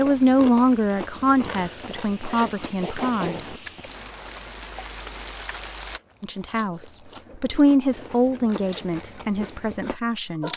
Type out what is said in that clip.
It was no longer a contest between poverty and pride. Ancient house, between his old engagement and his present passion,